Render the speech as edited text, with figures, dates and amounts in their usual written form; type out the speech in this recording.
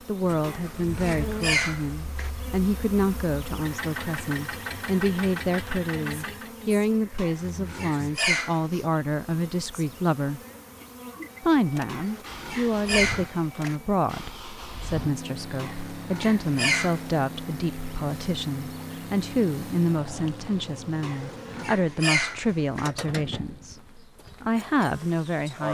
The world had been very cruel to him, and he could not go to Onslow Crescent and behave there prettily, hearing the praises of Florence with all the ardor of a discreet lover. "Kind man, you are lately come from abroad," said Mr. Scrope, a gentleman self-dubbed a deep politician, and who, in the most sententious manner, uttered the most trivial observations. "I have no very high